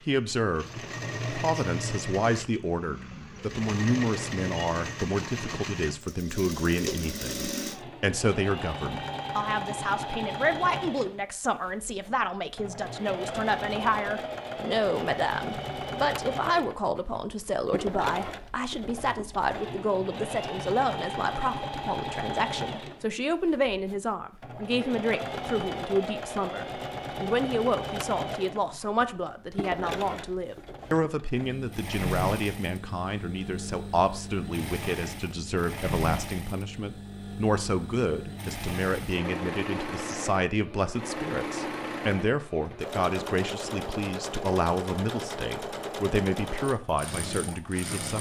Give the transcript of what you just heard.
He observed, Providence has wisely ordered that the more numerous men are, the more difficult it is for them to agree in anything. And so they are governed. I'll have this house painted red, white, and blue next summer and see if that'll make his Dutch nose turn up any higher. No, madame. But if I were called upon to sell or to buy, I should be satisfied with the gold of the settings alone as my profit upon the transaction. So she opened a vein in his arm and gave him a drink that threw him into a deep slumber. And when he awoke, he saw that he had lost so much blood that he had not long to live. They are of opinion that the generality of mankind are neither so obstinately wicked as to deserve everlasting punishment, nor so good as to merit being admitted into the society of blessed spirits, and therefore that God is graciously pleased to allow of a middle state, where they may be purified by certain degrees of suffering.